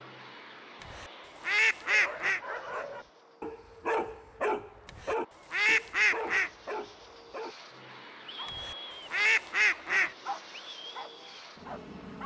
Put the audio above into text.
(no speech)